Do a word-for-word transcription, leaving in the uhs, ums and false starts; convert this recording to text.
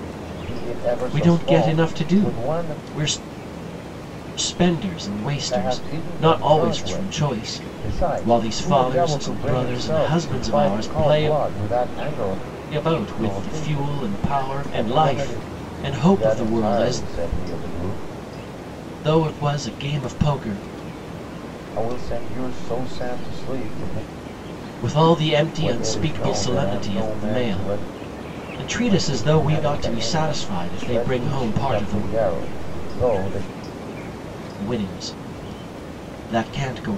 We don't get enough to do. We're spenders and wasters, not always from choice, while these fathers and brothers and husbands of ours play about with the fuel and power and life and hope of the world as though it was a game of poker. I will send your soul Sam to sleep with all the empty, unspeakable solemnity of the mail, and treat us as though we ought to be satisfied if they bring home part of the winnings. That can't go